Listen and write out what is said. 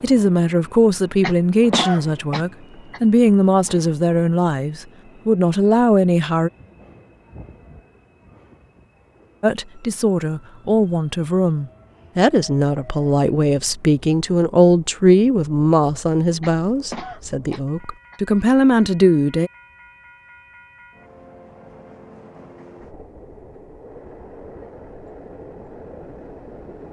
It is a matter of course that people engaged in such work, and being the masters of their own lives, would not allow any hurry, disorder, or want of room. "That is not a polite way of speaking to an old tree with moss on his boughs," said the oak. "To compel a man to do